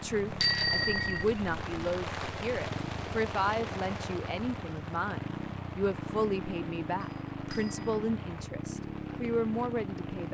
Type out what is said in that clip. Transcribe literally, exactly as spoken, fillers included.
Truth, I think you would not be loath to hear it, for if I have lent you anything of mine, you have fully paid me back, principal and interest, for you are more ready to pay